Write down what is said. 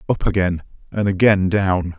up again, and again down.